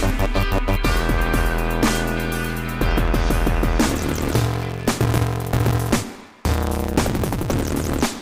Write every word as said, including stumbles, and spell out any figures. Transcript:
(no speech)